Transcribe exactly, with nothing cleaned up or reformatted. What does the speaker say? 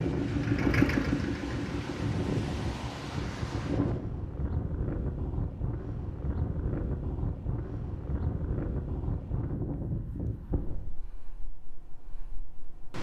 (no speech)